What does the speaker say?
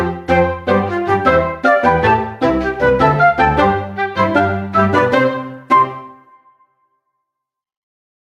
(no speech)